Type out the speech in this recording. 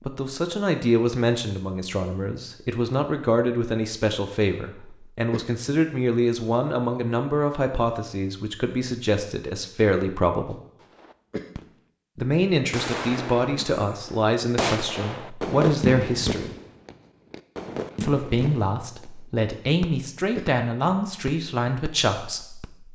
But though such an idea was mentioned among astronomers, it was not regarded with any special favour, and was considered merely as one among a number of hypotheses which could be suggested as fairly probable. The main interest of these bodies to us lies in the question, what is their history? Full of being lost, led Amy straight down a long street lined with shops.